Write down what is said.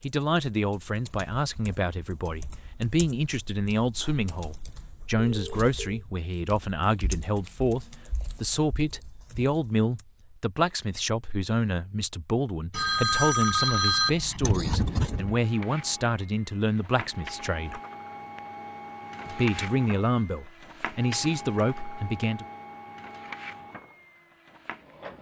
He delighted the old friends by asking about everybody and being interested in the old swimming hole, Jones's grocery, where he had often argued and held forth, the sawpit, the old mill, the blacksmith shop whose owner, Mr. Baldwin, had told him some of his best stories, and where he once started in to learn the blacksmith's trade. To ring the alarm bell, and he seized the rope and began to